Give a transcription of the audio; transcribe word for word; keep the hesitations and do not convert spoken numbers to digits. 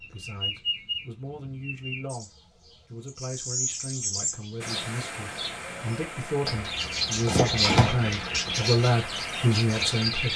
besides, was more than usually long. It was a place where any stranger might come readily to mischief, and Dick bethought him, as he was sitting on the train, of the lad whom he had so impressed